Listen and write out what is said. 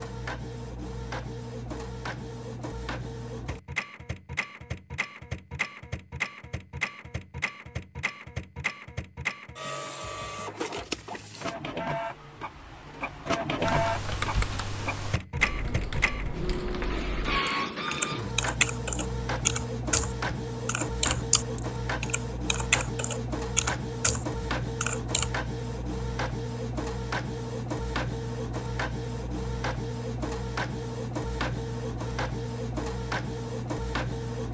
(no speech)